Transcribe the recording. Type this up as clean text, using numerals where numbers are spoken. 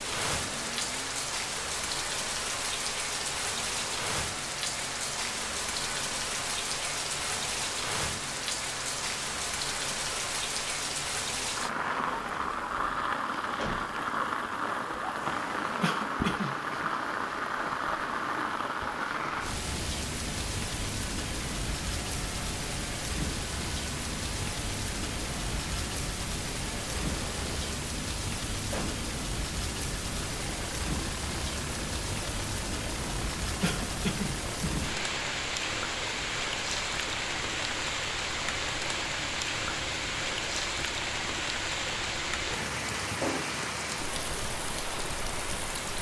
(no speech)